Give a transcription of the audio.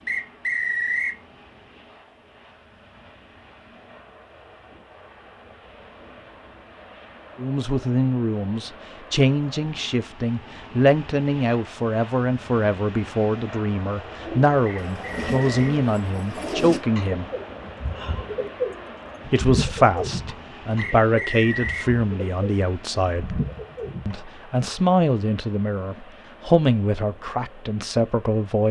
Rooms within rooms, changing, shifting, lengthening out forever and forever before the dreamer, narrowing, closing in on him, choking him. It was fast and barricaded firmly on the outside, and smiled into the mirror, humming with her cracked and sepulchral voice.